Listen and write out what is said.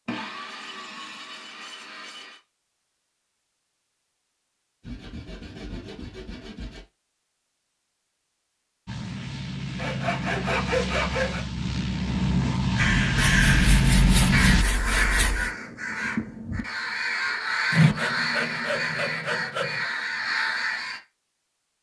(no speech)